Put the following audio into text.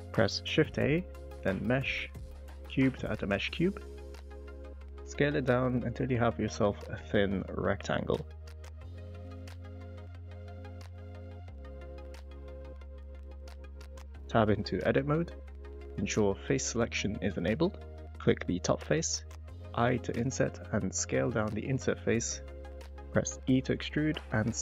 Press Shift A, then Mesh Cube to add a mesh cube. Scale it down until you have yourself a thin rectangle. Tab into edit mode, ensure face selection is enabled, click the top face, I to inset and scale down the insert face, press E to extrude and